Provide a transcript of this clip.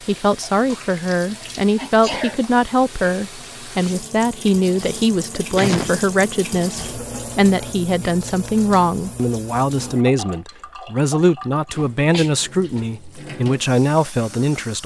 He felt sorry for her, and he felt he could not help her, and with that he knew that he was to blame for her wretchedness, and that he had done something wrong. In the wildest amazement, resolute not to abandon a scrutiny in which I now felt an interest